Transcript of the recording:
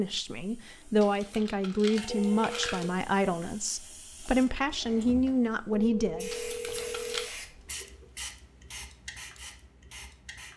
punished me, though I think I grieved him much by my idleness. But in passion he knew not what he did.